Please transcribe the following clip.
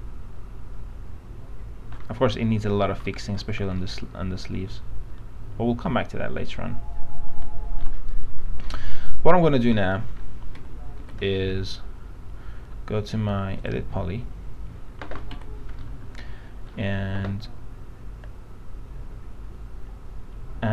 Of course, it needs a lot of fixing, especially on the sleeves. But we'll come back to that later on. What I'm going to do now is go to my edit poly and